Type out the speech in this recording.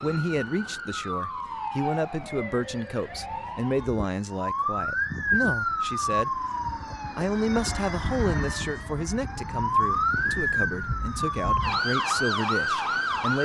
When he had reached the shore, he went up into a birchen copse and made the lions lie quiet. "No," she said, "I only must have a hole in this shirt for his neck to come through," to a cupboard and took out a great silver dish.